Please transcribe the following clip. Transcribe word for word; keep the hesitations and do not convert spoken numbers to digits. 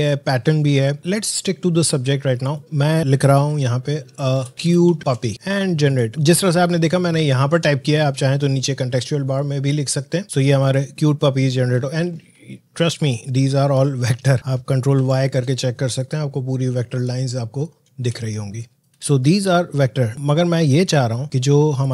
Pattern भी है। Let's stick to the subject right now. मैं लिख रहा हूँ यहाँ पे a cute puppy and generate. जिस तरह से आपने देखा मैंने यहाँ पर टाइप किया है, आप चाहें तो नीचे कंटेक्चुअल बार में भी लिख सकते हैं। सो so, ये हमारे cute puppies generate and trust me these are all vector. आप कंट्रोल वाई करके चेक कर सकते हैं, आपको पूरी वेक्टर लाइंस आपको दिख रही होंगी। So these are vector. मगर मैं ये चाह रहा हूँ कि जो हमारे